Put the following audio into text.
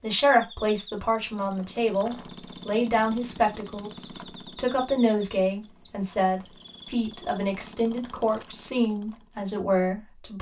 The Sheriff placed the parchment on the table, laid down his spectacles, took up the nosegay, and said, "Feet of an extended corpse seem, as it were, to